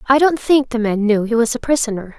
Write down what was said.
I don't think the man knew he was a prisoner.